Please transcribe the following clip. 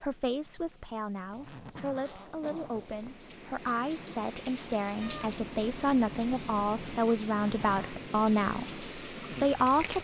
Her face was pale now, her lips a little open, her eyes set and staring as if they saw nothing of all that was round about her, all now. They all kept